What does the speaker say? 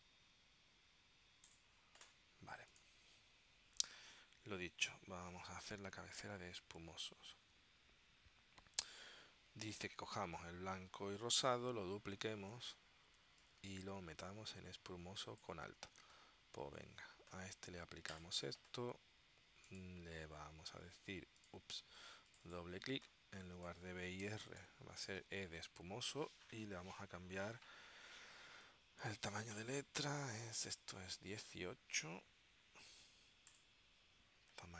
Vale. Lo dicho, vamos a hacer la cabecera de espumosos. Dice que cojamos el blanco y rosado, lo dupliquemos y lo metamos en espumoso con alta. Pues venga, a este le aplicamos esto, le vamos a decir, doble clic, en lugar de B y R va a ser E de espumoso y le vamos a cambiar el tamaño de letra, esto es 18, tamaño